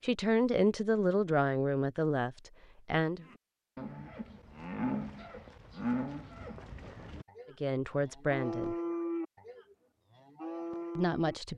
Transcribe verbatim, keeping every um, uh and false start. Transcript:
She turned into the little drawing room at the left and again towards Brandon. Not much to